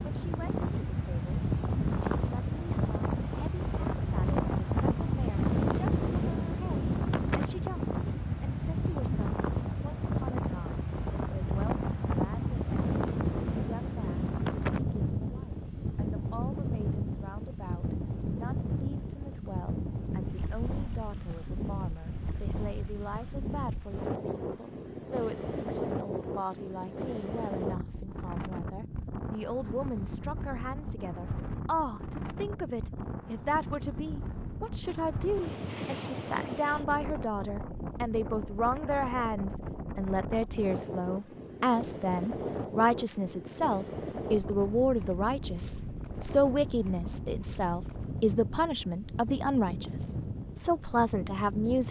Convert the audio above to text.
When she went into the stables, she suddenly saw a heavy pack saddle on a speckled mare just over her head, and she jumped, and said to herself that once upon a time there dwelt in the land of Erin a young man who was seeking a wife, and of all the maidens round about none pleased him as well as the only daughter of a farmer. "This lazy life is bad for young people, though it suits an old body like me well enough in calm weather." The old woman struck her hands together. "Ah, to think of it! If that were to be, what should I do?" And she sat down by her daughter, and they both wrung their hands and let their tears flow. As, then, righteousness itself is the reward of the righteous, so wickedness itself is the punishment of the unrighteous. So pleasant to have music